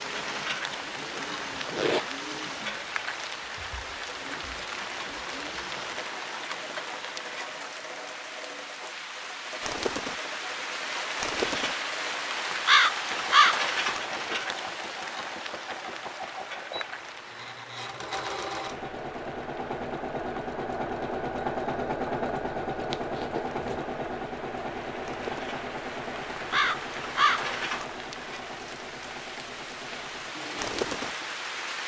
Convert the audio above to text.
(no speech)